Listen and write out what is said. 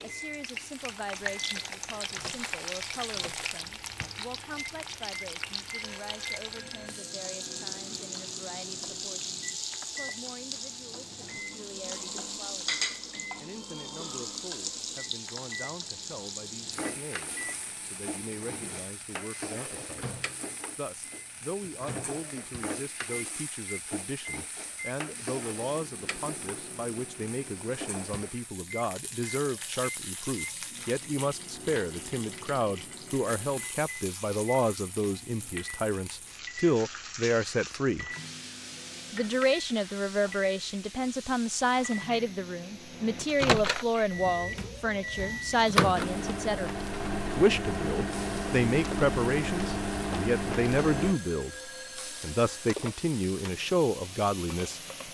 A series of simple vibrations will cause a simple or colorless tone, while complex vibrations giving rise to overtones of various kinds and in a variety of proportions cause more individualistic peculiarities of quality. An infinite number of souls have been drawn down to hell by these snares, so that you may recognize the work of Antichrist. Thus, though we ought boldly to resist those teachers of tradition, and though the laws of the pontiffs by which they make aggressions on the people of God deserve sharp reproof, yet we must spare the timid crowd who are held captive by the laws of those impious tyrants, till they are set free. The duration of the reverberation depends upon the size and height of the room, material of floor and walls, furniture, size of audience, etc. Wish to build, they make preparations, and yet they never do build, and thus they continue in a show of godliness,